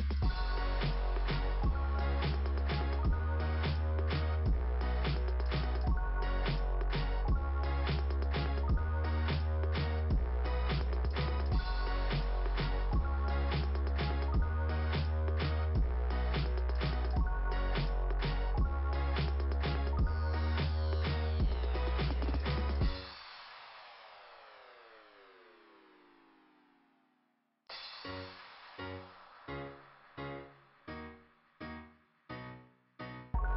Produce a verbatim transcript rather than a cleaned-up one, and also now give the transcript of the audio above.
(no speech)